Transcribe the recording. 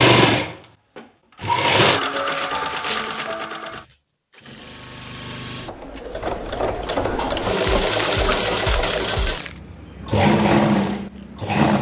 (no speech)